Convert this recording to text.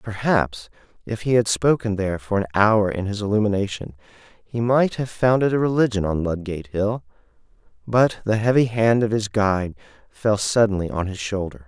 Perhaps, if he had spoken there for an hour in his illumination, he might have founded a religion on Ludgate Hill. But the heavy hand of his guide fell suddenly on his shoulder.